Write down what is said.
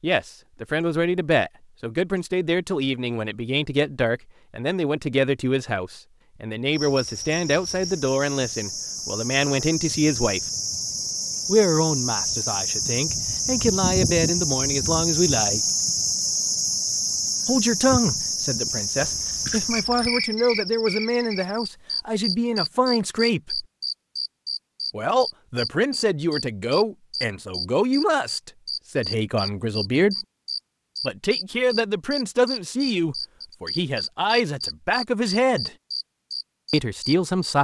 Yes, the friend was ready to bet, so Gudbrand stayed there till evening when it began to get dark, and then they went together to his house. And the neighbor was to stand outside the door and listen, while the man went in to see his wife. "We're our own masters, I should think, and can lie abed in the morning as long as we like." "Hold your tongue," said the princess. "If my father were to know that there was a man in the house, I should be in a fine scrape." "Well, the prince said you were to go, and so go you must," said Hakon Grizzlebeard. "But take care that the prince doesn't see you, for he has eyes at the back of his head." Later, steal some